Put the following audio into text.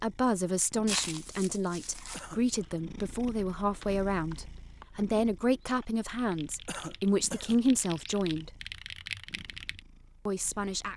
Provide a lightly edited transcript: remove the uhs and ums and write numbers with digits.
A buzz of astonishment and delight greeted them before they were halfway around, and then a great clapping of hands, in which the king himself joined. Spanish accent.